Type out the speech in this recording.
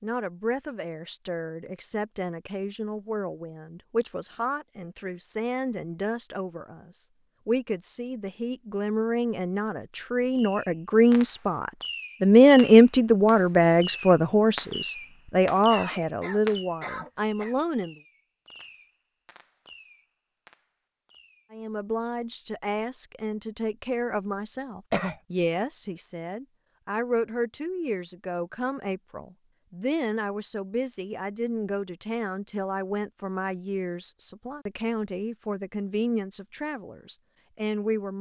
Not a breath of air stirred except an occasional whirlwind, which was hot and threw sand and dust over us. We could see the heat glimmering and not a tree nor a green spot. The men emptied the water bags for the horses. They all had a little water. I am alone in the I am obliged to ask and to take care of myself. Yes, he said. I wrote her 2 years ago, come April. Then I was so busy I didn't go to town till I went for my year's supply to the county for the convenience of travelers, and we were